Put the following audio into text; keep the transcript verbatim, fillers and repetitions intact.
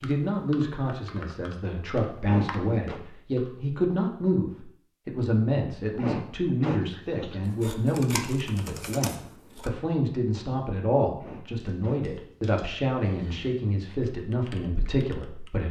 He did not lose consciousness as the truck bounced away, yet he could not move. It was immense, at least two meters thick, and with no indication of its length. The flames didn't stop it at all, just annoyed it. He ended up shouting and shaking his fist at nothing in particular.